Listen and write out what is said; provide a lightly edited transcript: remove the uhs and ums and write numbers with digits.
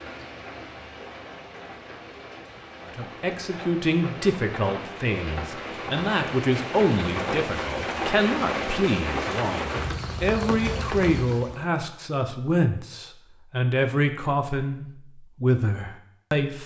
Executing difficult things, and that which is only difficult cannot please long. Every cradle asks us whence, and every coffin whither. Life